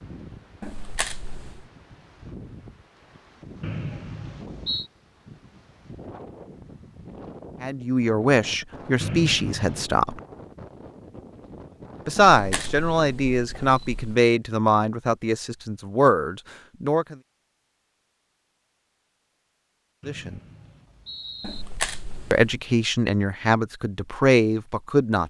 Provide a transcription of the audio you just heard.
Had you your wish, your species had stopped. Besides, general ideas cannot be conveyed to the mind without the assistance of words, nor can your education and your habits could deprave, but could not